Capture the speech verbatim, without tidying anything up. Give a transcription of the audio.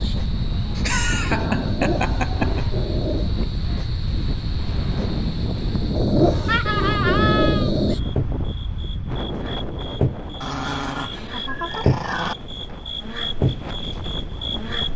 (no speech)